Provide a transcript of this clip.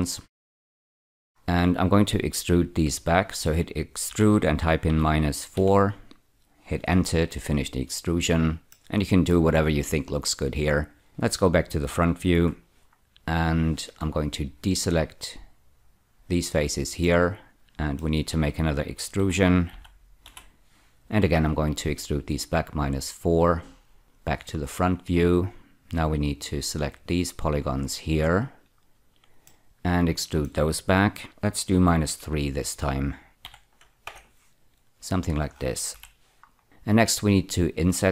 And I'm going to extrude these back. So hit extrude and type in -4. Hit enter to finish the extrusion. And you can do whatever you think looks good here. Let's go back to the front view. And I'm going to deselect these faces here. And we need to make another extrusion. And again, I'm going to extrude these back -4. Back to the front view. Now we need to select these polygons here and extrude those back. Let's do -3 this time. Something like this. And next we need to inset